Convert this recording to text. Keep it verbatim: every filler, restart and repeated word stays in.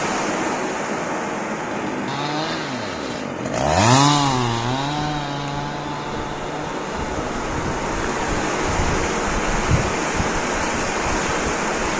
(no speech)